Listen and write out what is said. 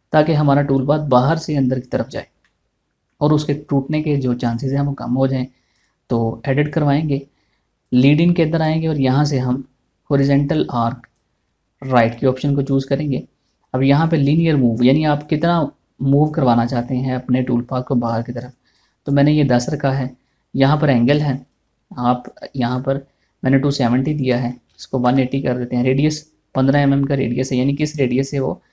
ताकि हमारा tool path बाहर से अंदर की तरफ जाए और उसके टूटने के जो चांसेस हैं वो कम हो जाएं। तो एडिट करवाएंगे, लीड इन के अंदर आएंगे और यहाँ से हम हॉरिजेंटल आर्क राइट के ऑप्शन को चूज़ करेंगे। अब यहाँ पे लीनियर मूव यानी आप कितना मूव करवाना चाहते हैं अपने टूल पाथ को बाहर की तरफ, तो मैंने ये 10 रखा है। यहाँ पर एंगल है, आप यहाँ पर मैंने 270 दिया है, इसको 180 कर देते हैं। रेडियस 15 mm का रेडियस है, यानी किस रेडियस से वो